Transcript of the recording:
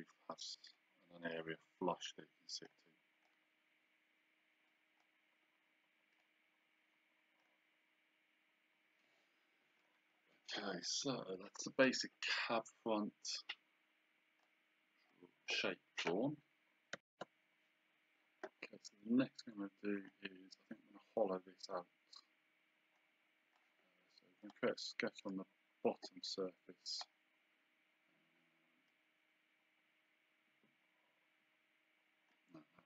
plus and an area flush that you can set to. Okay, so that's the basic cab front shape drawn. Okay, so the next thing I'm going to do is I think I'm going to hollow this out. So I'm going to create a sketch on the bottom surface. No, that